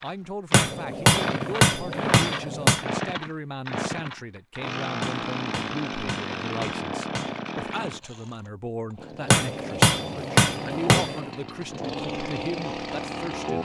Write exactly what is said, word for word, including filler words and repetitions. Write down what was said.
I'm told for a fact he's got a good part of the breaches of Constabulary man Santry that came round one time with the blue paper the licence. But as to the manner born, that nectar storage, and the offer to the crystal keep to him that thirsted